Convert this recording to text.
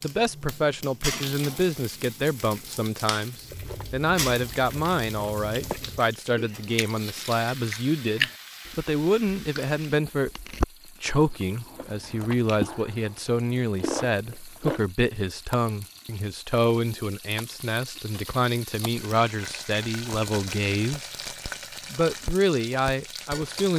The best professional pitchers in the business get their bumps sometimes, and I might have got mine all right if I'd started the game on the slab as you did, but they wouldn't if it hadn't been for choking. As he realized what he had so nearly said, Hooker bit his tongue, his toe into an ant's nest and declining to meet Roger's steady, level gaze. But really, I was feeling